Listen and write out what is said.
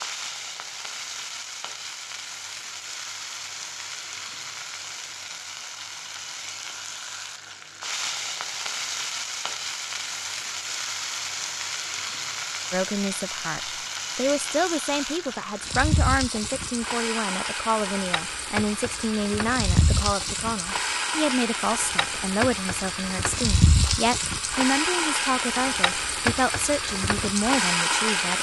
Brokenness of heart. They were still the same people that had sprung to arms in 1641 at the call of Inio, and in 1689 at the call of Tyrconnell. He had made a false step and lowered himself in her esteem. Yet, remembering his talk with Arthur, he felt certain he could more than retrieve that